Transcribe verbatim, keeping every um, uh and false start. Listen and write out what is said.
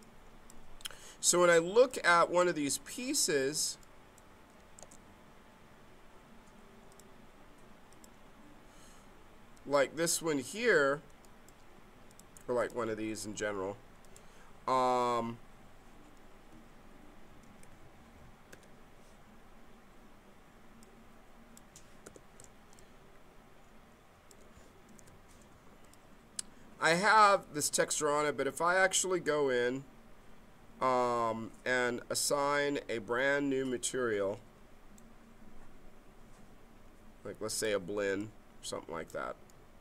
So when I look at one of these pieces, like this one here, or like one of these in general, um, I have this texture on it, but if I actually go in um, and assign a brand new material, like let's say a blend or something like that,